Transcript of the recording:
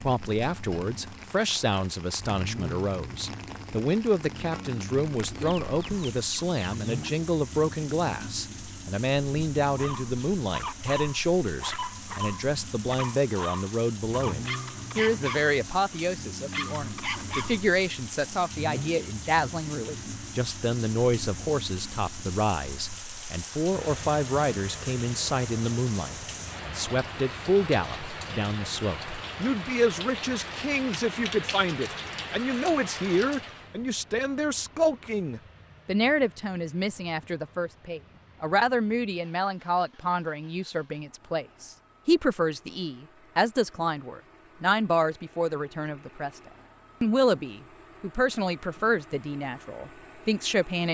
Promptly afterwards, fresh sounds of astonishment arose. The window of the captain's room was thrown open with a slam and a jingle of broken glass, and a man leaned out into the moonlight, head and shoulders, and addressed the blind beggar on the road below him. Here is the very apotheosis of the ornament. The figuration sets off the idea in dazzling relief. Just then the noise of horses topped the rise, and 4 or 5 riders came in sight in the moonlight, and swept at full gallop down the slope. You'd be as rich as kings if you could find it, and you know it's here, and you stand there skulking. The narrative tone is missing after the first page, a rather moody and melancholic pondering usurping its place. He prefers the E, as does Klindworth, 9 bars before the return of the presto. Willoughby, who personally prefers the D natural, thinks Chopin